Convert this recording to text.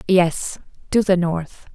Yes, to the north.